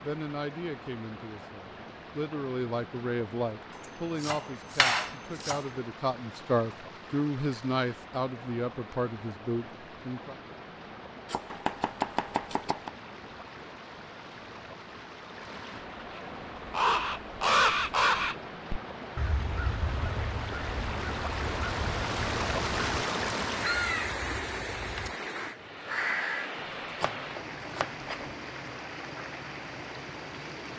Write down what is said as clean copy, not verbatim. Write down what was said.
Then an idea came into his head, literally like a ray of light. Pulling off his cap, he took out of it a cotton scarf, drew his knife out of the upper part of his boot, and